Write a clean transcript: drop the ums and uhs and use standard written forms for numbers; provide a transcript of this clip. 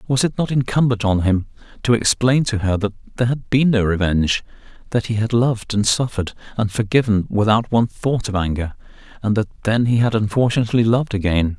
Was it not incumbent on him to explain to her that there had been no revenge, that he had loved and suffered and forgiven without one thought of anger, and that then he had unfortunately loved again?